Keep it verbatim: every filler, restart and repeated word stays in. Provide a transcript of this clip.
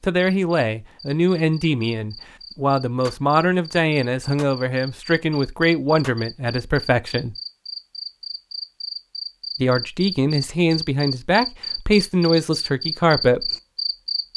So there he lay, a new Endymion, while the most modern of Dianas hung over him, stricken with great wonderment at his perfection. The Archdeacon, his hands behind his back, paced the noiseless Turkey carpet.